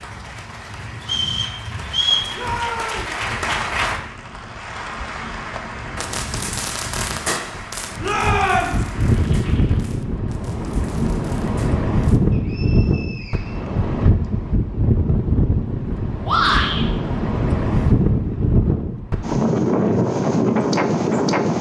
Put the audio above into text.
(no speech)